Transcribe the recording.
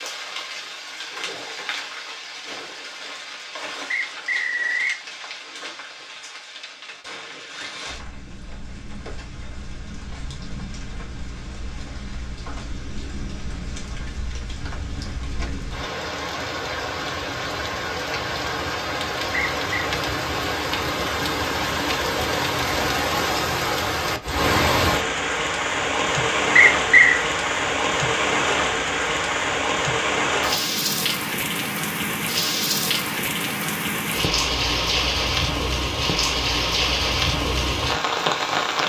(no speech)